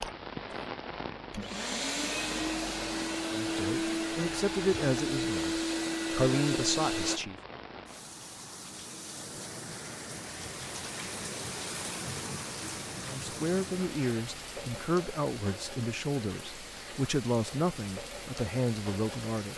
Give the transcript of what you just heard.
and accepted it as it was meant. Carlene besought his chief. Square from the ears and curved outwards into shoulders, which had lost nothing at the hands of the broken-hearted.